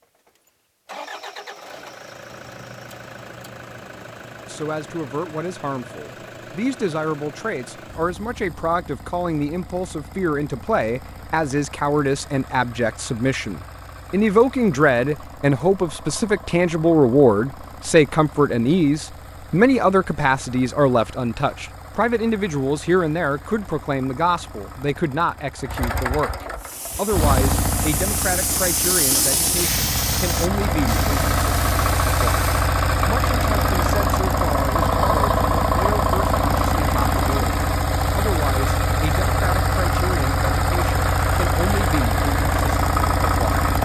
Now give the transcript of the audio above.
so as to avert what is harmful. These desirable traits are as much a product of calling the impulse of fear into play as is cowardice and abject submission. In evoking dread and hope of specific tangible reward, say comfort and ease, many other capacities are left untouched. Private individuals here and there could proclaim the gospel, they could not execute the work. Otherwise, a democratic criterion of education can only be much of what has been said so far is borrowed from what Plato first consciously adopted. Otherwise, a democratic criterion of education can only be